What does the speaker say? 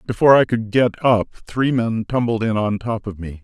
Before I could get up, 3 men tumbled in on top of me.